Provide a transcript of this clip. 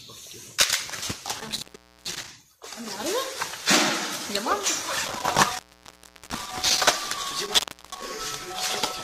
(no speech)